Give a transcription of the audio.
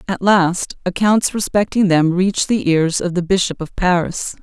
At last, accounts respecting them reached the ears of the Bishop of Paris.